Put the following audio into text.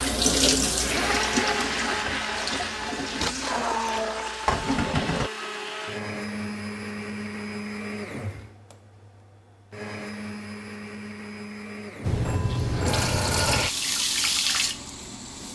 (no speech)